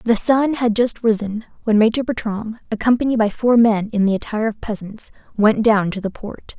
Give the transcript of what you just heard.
The sun had just risen when Maitre Bertram, accompanied by 4 men in the attire of peasants, went down to the port.